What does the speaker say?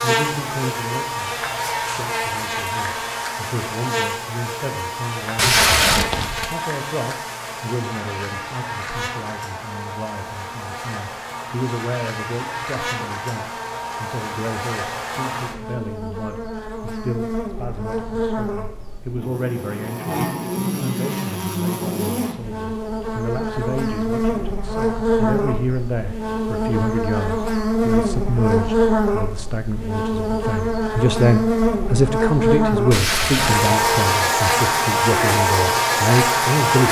Halfway across, the woodsman ring out of the centralizing from the wire from the snow. He was aware of a great splashing in the grass, and saw a grey horse sink its belly in the mud, and still spasmodic. It was already very ancient, and the lapse of ages watched it sink, and only here and there, for a few hundred yards, lay submerged by the stagnant waters of the Fen. Just then, as if to contradict his will, Fleetwood outside and 6 feet dropping in the door. Hey, Billy